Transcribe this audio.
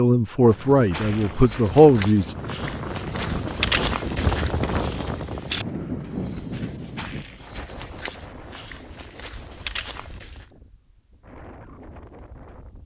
and forthright. I will put the whole of these.